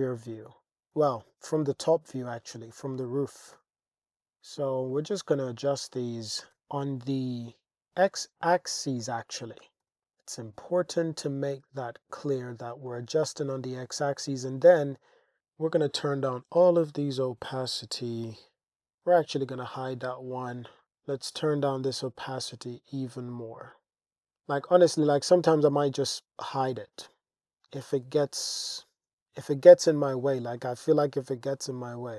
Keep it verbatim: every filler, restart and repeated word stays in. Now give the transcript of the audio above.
rear view. Well, from the top view actually, from the roof. So we're just going to adjust these on the x-axis actually. It's important to make that clear that we're adjusting on the x-axis, and then we're going to turn down all of these opacity. We're actually going to hide that one. Let's turn down this opacity even more. Like honestly, like sometimes I might just hide it. If it gets, if it gets in my way, like I feel like if it gets in my way.